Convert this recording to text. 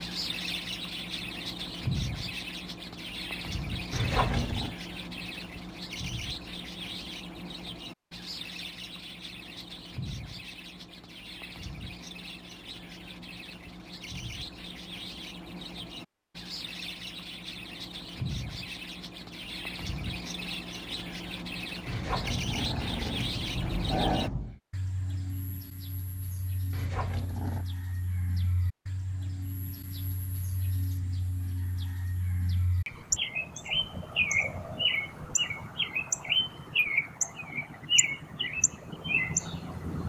(no speech)